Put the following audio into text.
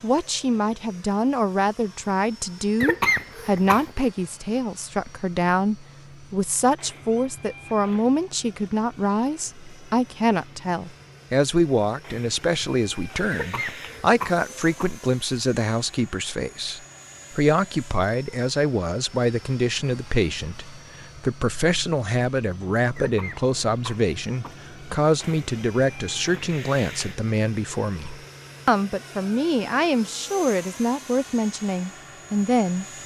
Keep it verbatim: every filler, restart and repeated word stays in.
What she might have done, or rather tried to do, had not Peggy's tail struck her down with such force that for a moment she could not rise, I cannot tell. As we walked, and especially as we turned, I caught frequent glimpses of the housekeeper's face. Preoccupied as I was by the condition of the patient, the professional habit of rapid and close observation caused me to direct a searching glance at the man before me. Um, but for me, I am sure it is not worth mentioning. And then,